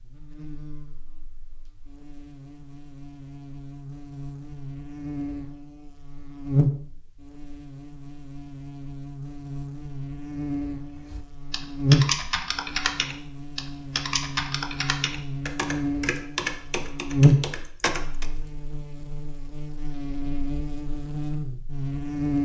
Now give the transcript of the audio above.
(no speech)